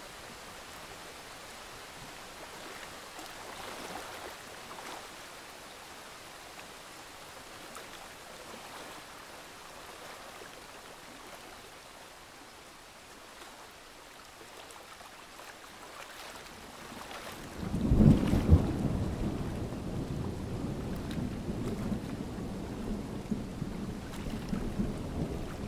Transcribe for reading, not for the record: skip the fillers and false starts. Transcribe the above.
(no speech)